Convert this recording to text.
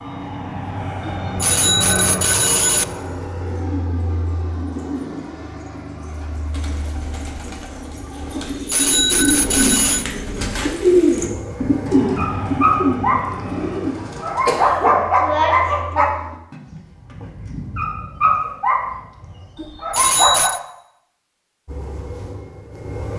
(no speech)